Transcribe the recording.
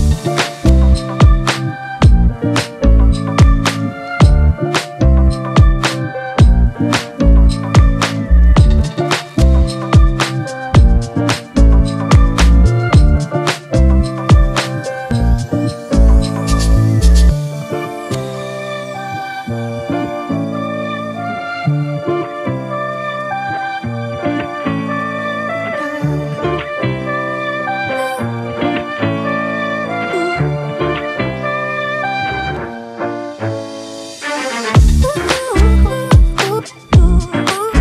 (no speech)